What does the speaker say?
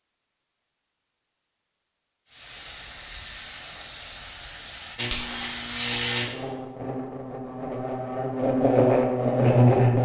(no speech)